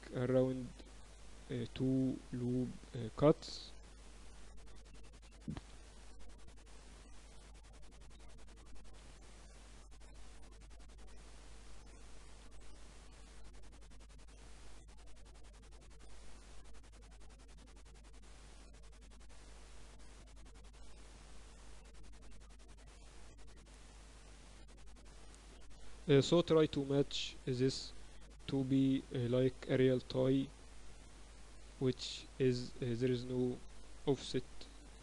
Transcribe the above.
around 2 loop cuts. So try to match this to be like a real tie, which is there is no offset